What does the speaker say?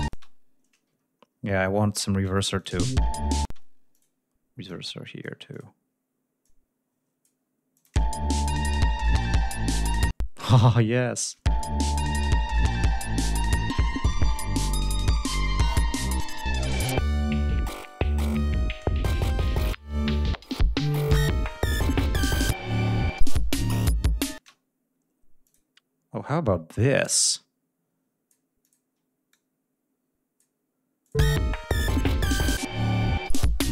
Yeah, I want some reverser too. Reverser here too. Oh, yes. Oh, how about this?